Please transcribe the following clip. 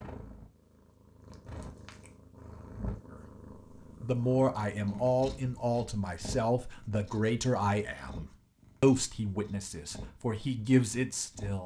The more I am all in all to myself, the greater I am. Most he witnesses, for he gives it still.